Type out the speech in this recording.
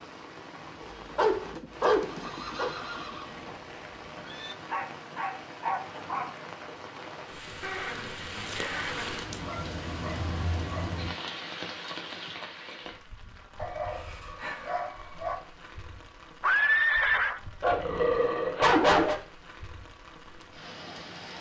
(no speech)